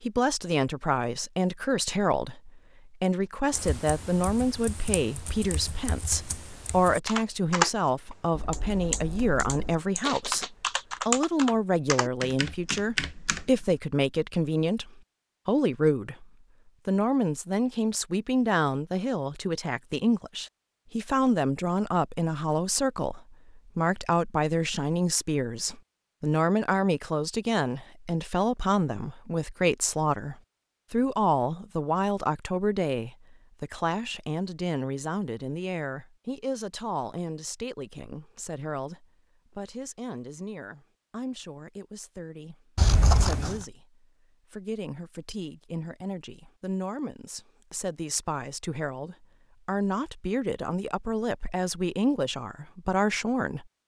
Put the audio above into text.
He blessed the enterprise and cursed Harold, and requested that the Normans would pay Peter's pence, or a tax to himself of a penny a year on every house, a little more regularly in future, if they could make it convenient. Holy rude. The Normans then came sweeping down the hill to attack the English. He found them drawn up in a hollow circle, marked out by their shining spears. The Norman army closed again, and fell upon them with great slaughter. Through all the wild October day, the clash and din resounded in the air. "He is a tall and stately king," said Harold, "but his end is near." "I'm sure it was 30, said Lizzie, forgetting her fatigue in her energy. "The Normans," said these spies to Harold, "are not bearded on the upper lip as we English are, but are shorn.